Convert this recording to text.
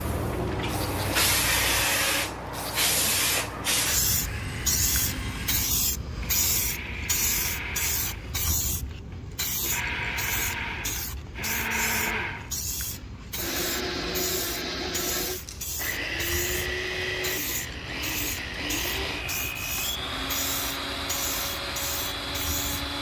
(no speech)